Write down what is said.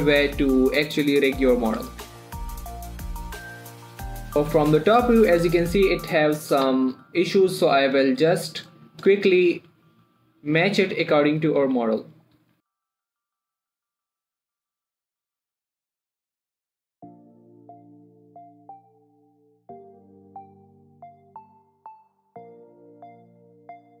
where to actually rig your model. So from the top view, as you can see, it has some issues, so I will just quickly match it according to our model.